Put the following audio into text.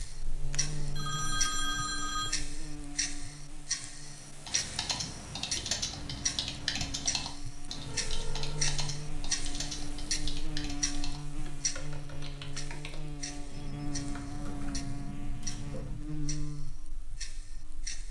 (no speech)